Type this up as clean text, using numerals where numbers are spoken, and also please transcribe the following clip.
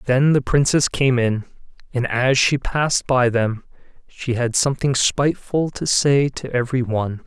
Then the princess came in, and as she passed by them, she had something spiteful to say to every one.